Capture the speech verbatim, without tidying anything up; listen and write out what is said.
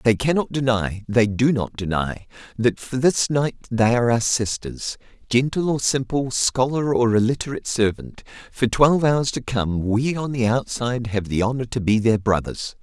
They cannot deny, they do not deny, that for this night they are our sisters, gentle or simple, scholar or illiterate servant. For twelve hours to come, we on the outside have the honour to be their brothers.